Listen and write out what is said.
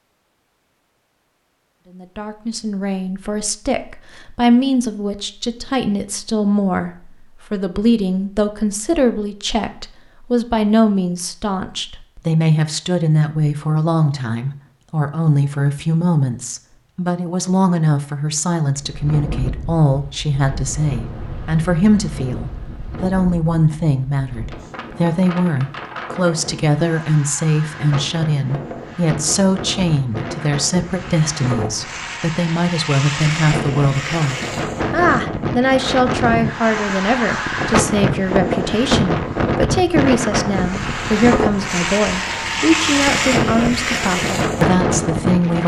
In the darkness and rain for a stick by means of which to tighten it still more, for the bleeding, though considerably checked, was by no means staunched. They may have stood in that way for a long time, or only for a few moments, but it was long enough for her silence to communicate all she had to say, and for him to feel that only one thing mattered. There they were, close together and safe and shut in, yet so chained to their separate destinies that they might as well have been half the world apart. Ah, then I shall try harder than ever to save your reputation. But take a recess now, for here comes my boy, reaching out his arms to Papa. That's the thing we've